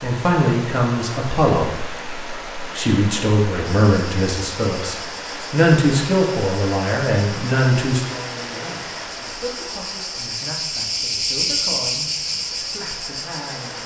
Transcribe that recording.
And finally comes Apollo. She reached over and murmured to Mrs. Phillips, "None too skillful in the lyre, and none too strong in the gun." He put the pocket in his knapsack with a silver coin and clapped his hands.